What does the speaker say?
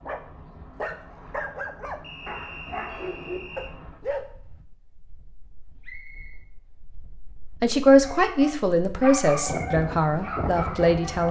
And she grows quite youthful in the process, O'Hara, laughed Lady Talon.